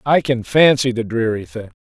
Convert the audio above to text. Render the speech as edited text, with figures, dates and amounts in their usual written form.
I can fancy the dreary thing.